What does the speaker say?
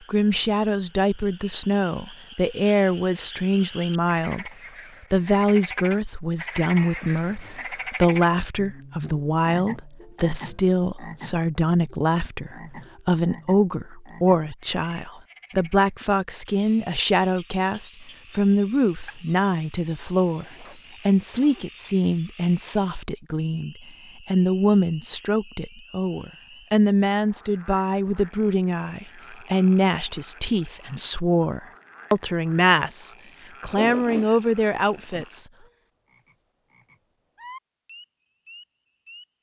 Grim shadows diapered the snow, the air was strangely mild, the valley's girth was dumb with mirth, the laughter of the wild, the still, sardonic laughter of an ogre or a child. The black fox skin a shadow cast from the roof nigh to the floor, and sleek it seemed and soft it gleamed, and the woman stroked it o'er. And the man stood by with a brooding eye, and gnashed his teeth and swore. Altering mass, clamoring over their outfits,